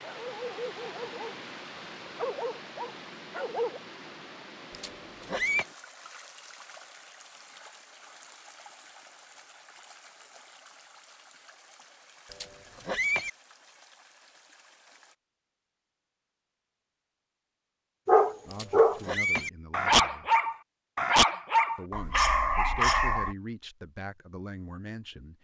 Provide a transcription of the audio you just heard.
Object to another in the library. For once, the Stokelhead reached the back of the Langmore mansion